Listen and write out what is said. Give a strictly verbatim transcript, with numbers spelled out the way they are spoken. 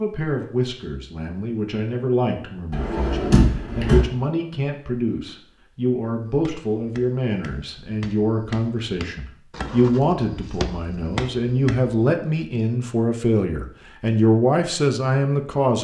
A pair of whiskers, Lamley, which I never liked, murmured Fletcher, and which money can't produce. You are boastful of your manners and your conversation. You wanted to pull my nose, and you have let me in for a failure, and your wife says I am the cause